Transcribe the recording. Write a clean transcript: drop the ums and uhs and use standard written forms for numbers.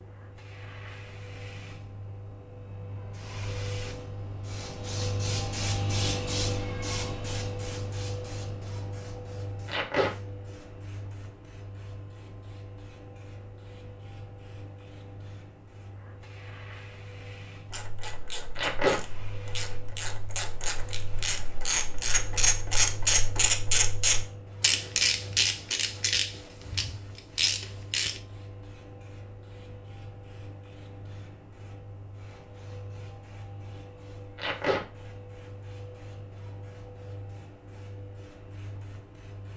(no speech)